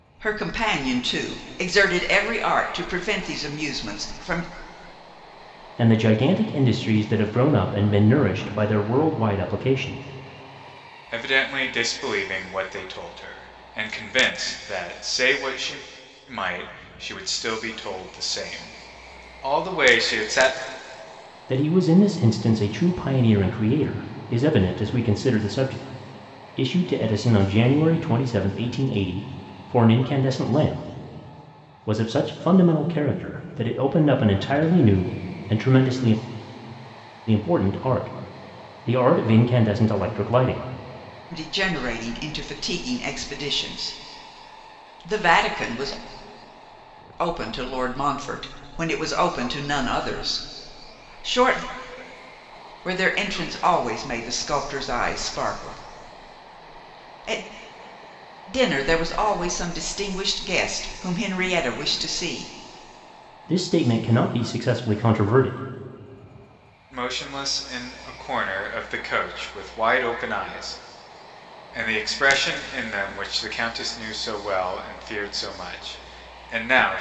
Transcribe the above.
Her companion, too, exerted every art to prevent these amusements from and the gigantic industries that have grown up and been nourished by their worldwide application. Evidently disbelieving what they told her, and convinced that, say what she might, she would still be told the same. All the way she had sat. That he was in this instance a true pioneer and creator is evident as we consider the subject. Issued to Edison on January 27, 1880, for an incandescent lamp, was of such fundamental character that it opened up an entirely new and tremendously important art, the art of incandescent electric lighting. Degenerating into fatiguing expeditions. The Vatican was open to Lord Montfort when it was open to none others. Short where their entrance always made the sculptor's eyes sparkle. At dinner there was always some distinguished guest whom Henrietta wished to see. This statement cannot be successfully controverted. Motionless in a corner of the coach with wide open eyes, and the expression in them which the Countess knew so well and feared so much. And now